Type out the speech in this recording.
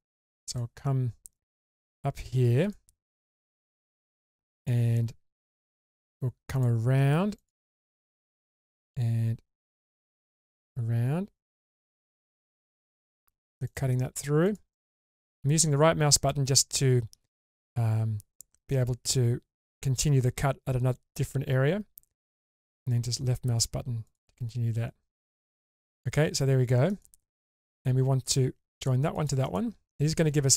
So I'll come up here and we'll come around and around. We're cutting that through. I'm using the right mouse button just to be able to continue the cut at a different area, and then just left mouse button to continue that. Okay, so there we go. And we want to join that one to that one. This is going to give us